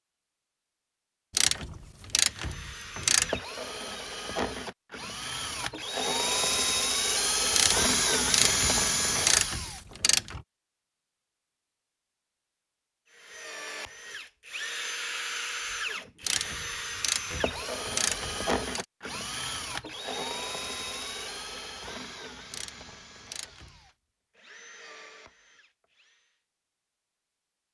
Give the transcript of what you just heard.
(no speech)